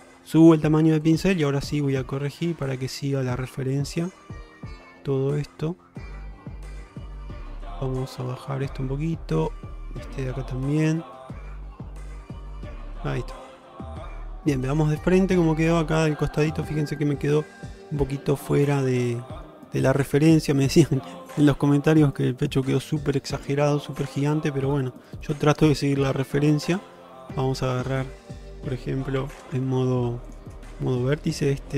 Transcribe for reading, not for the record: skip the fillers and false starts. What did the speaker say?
Subo el tamaño del pincel y ahora sí voy a corregir para que siga la referencia. Todo esto. Vamos a bajar esto un poquito. Este de acá también. Ahí está. Bien, veamos de frente cómo quedó acá del costadito. Fíjense que me quedó un poquito fuera de la referencia. Me decían en los comentarios que el pecho quedó súper exagerado, súper gigante. Pero bueno, yo trato de seguir la referencia. Vamos a agarrar, por ejemplo, en modo vértice este